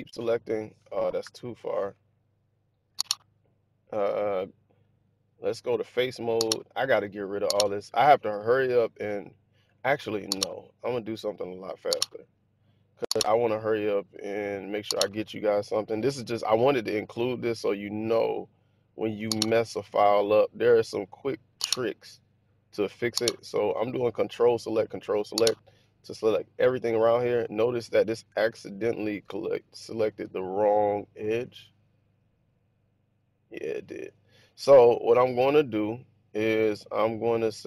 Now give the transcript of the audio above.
Keep selecting. Oh, that's too far. Let's go to face mode. I got to get rid of all this. I have to hurry up and actually, no, I'm going to do something a lot faster because I want to hurry up and make sure I get you guys something. This is just, I wanted to include this so you know when you mess a file up, there are some quick tricks to fix it. So I'm doing control select to select everything around here. Notice that this accidentally selected the wrong edge. Yeah, it did. So what I'm going to do is I'm going to